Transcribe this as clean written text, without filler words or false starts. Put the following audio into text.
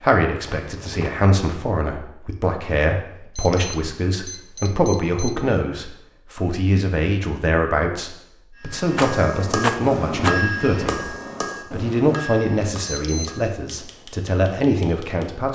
Harry had expected to see a handsome foreigner, with black hair, polished whiskers, and probably a hook nose, 40 years of age or thereabouts, but so got up as to look not much more than 30. But he did not find it necessary in his letters to tell her anything of Count